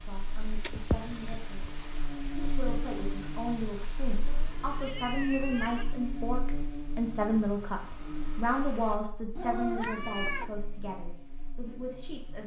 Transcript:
Also 7 little knives and forks and 7 little cups. Round the wall stood 7 little beds close together, with sheets as